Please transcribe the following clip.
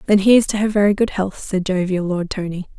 "Then here's to her very good health," said jovial Lord Tony.